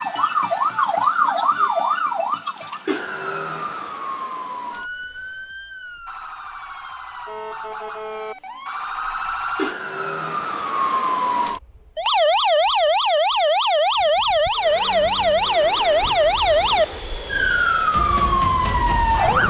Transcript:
(no speech)